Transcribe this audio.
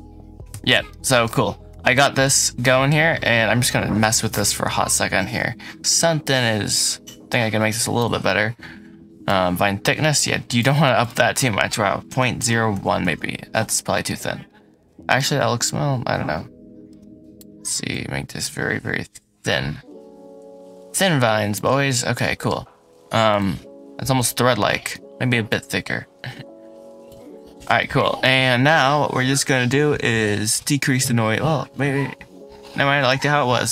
Yeah, so cool. I got this going here, and I'm just gonna mess with this for a hot second here. Something is, I think I can make this a little bit better. Vine thickness, yeah, you don't want to up that too much. Wow, 0.01 maybe. That's probably too thin. Actually, that looks, well, I don't know. Let's see, make this very, very thin. Thin vines, boys. Okay, cool. It's almost thread-like. Maybe a bit thicker. Alright, cool. And now what we're just gonna do is decrease the noise. Well, maybe never mind, I liked it how it was.